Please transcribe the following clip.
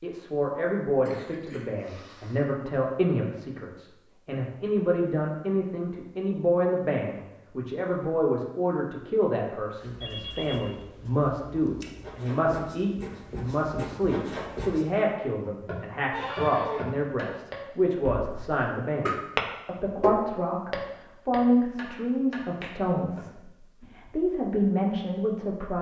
It swore every boy to stick to the band and never tell any of its secrets, and if anybody done anything to any boy in the band, whichever boy was ordered to kill that person and his family must do it, and he mustn't eat and he mustn't sleep till he had killed them and hacked a cross in their breasts, which was the sign of the band. Of the quartz rock, forming streams of stones. These have been mentioned with surprise